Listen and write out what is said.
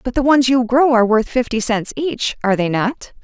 But the ones you grow are worth 50 cents each, are they not?